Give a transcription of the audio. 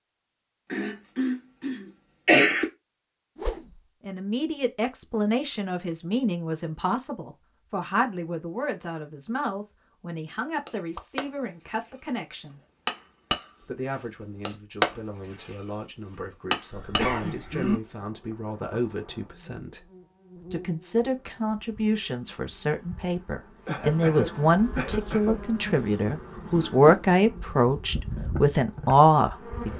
An immediate explanation of his meaning was impossible, for hardly were the words out of his mouth when he hung up the receiver and cut the connection. But the average when the individuals belonging to a large number of groups are combined is generally found to be rather over 2%. To consider contributions for a certain paper, and there was one particular contributor whose work I approached with an awe